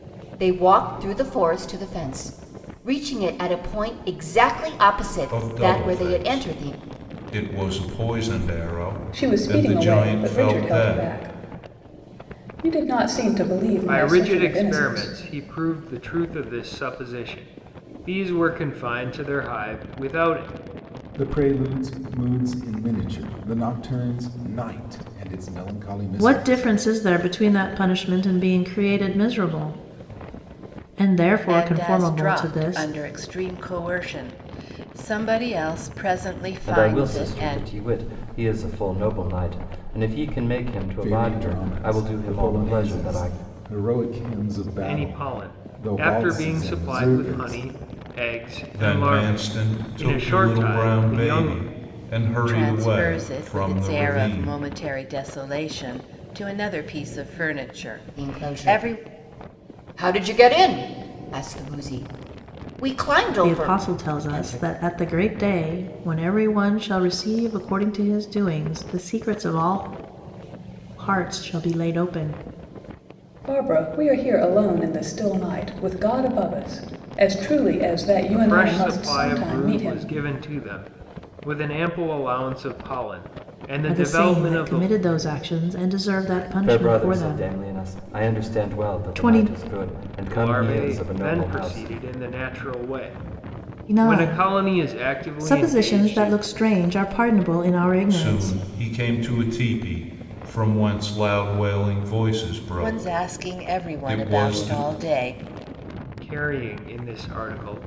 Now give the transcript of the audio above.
They walked through the forest to the fence, reaching it at a point exactly opposite that where they had entered the... It was a poisoned arrow. She was speeding away, but Richard held her back. You did not seem to believe my rigid experiments, he proved the truth of this supposition. Bees were confined to their hive without it. The preludes, moons in miniature, the nocturnes, night, and its melancholy mystery. What difference is there between that punishment and being created miserable? And therefore conformable to this. Under extreme coercion. Somebody else presently finds it, and I will, sister, that ye wit, he is a full noble knight, and if ye can make him to abide her, I will do him all the pleasure that I... Heroic hymns of battle. Any pollen, after being supplied with honey, eggs, and larvae, in a short time, the young and hurried away from its air of momentary desolation to another piece of furniture. How did you get in? Asked the Woozy. We climbed over. The apostle tells us that at the great day, when every one shall receive according to his doings, the secrets of all hearts shall be laid open. Barbara, we are here alone in the still night, with God above us, as truly as that you and I must sometime meet him. A fresh supply of brood was given to them, with an ample allowance of pollen, and the development of committed those actions and deserved that punishment for them. I understand well that the night is good, and come he is of a noble house. Proceeded in the natural way. When a colony is actively suppositions that look strange are pardonable in our ignorance. Soon he came to a teepee, from whence loud wailing voices broke. One's asking everyone about it all day. Carrying in this article